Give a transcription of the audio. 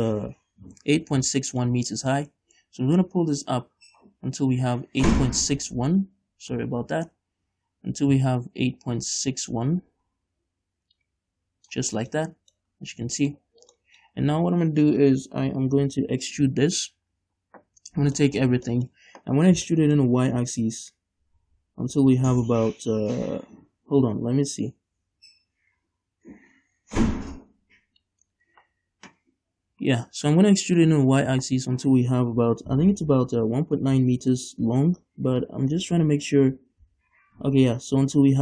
8.61 meters high. So we're going to pull this up until we have 8.61. Sorry about that. Until we have 8.61. Just like that, as you can see. And now what I'm going to do is I am going to extrude this. I'm going to take everything. I'm going to extrude it in a y-axis until we have about, hold on, let me see. Yeah, so I'm going to extrude it in a y-axis until we have about, I think it's about 1.9 meters long, but I'm just trying to make sure. Okay, yeah, so until we have